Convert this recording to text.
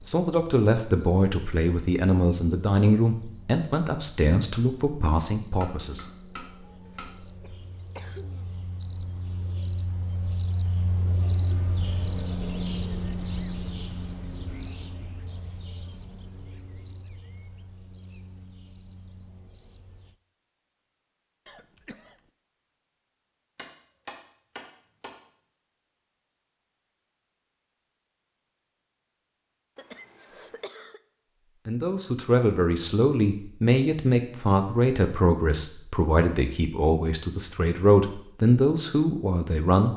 So the doctor left the boy to play with the animals in the dining room and went upstairs to look for passing porpoises. And those who travel very slowly may yet make far greater progress, provided they keep always to the straight road, than those who, while they run,